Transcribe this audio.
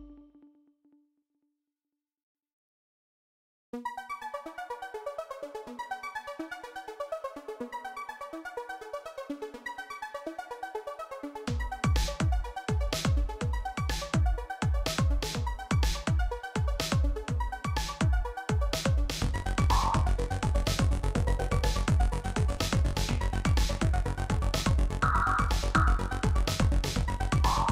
(no speech)